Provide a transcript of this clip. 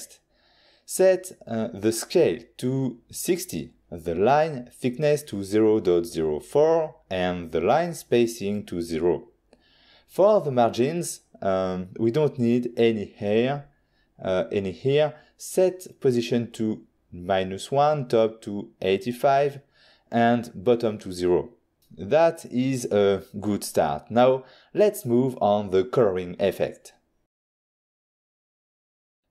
Set the scale to 60, the line thickness to 0.04 and the line spacing to 0. For the margins, we don't need any here. Set position to -1, top to 85 and bottom to 0. That is a good start. Now let's move on the coloring effect.